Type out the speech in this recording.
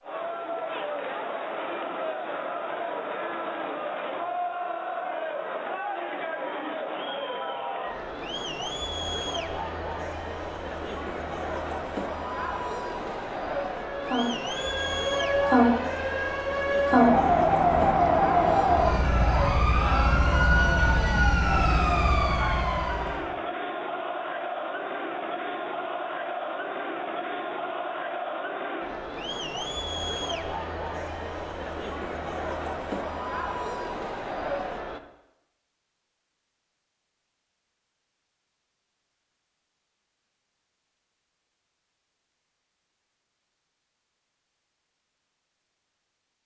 (no speech)